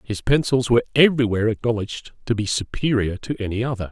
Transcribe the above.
His pencils were everywhere acknowledged to be superior to any other.